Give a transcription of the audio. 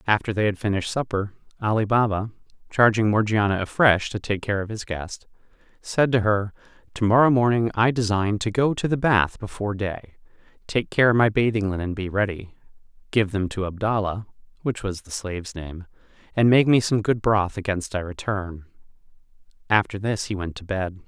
After they had finished supper, Ali Baba, charging Morgiana afresh to take care of his guest, said to her, "Tomorrow morning I design to go to the bath before day. Take care my bathing linen be ready. Give them to Abdallah," which was the slave's name, "and make me some good broth against I return." After this he went to bed.